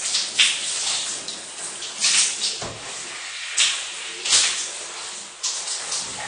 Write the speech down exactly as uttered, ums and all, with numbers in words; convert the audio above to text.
(no speech)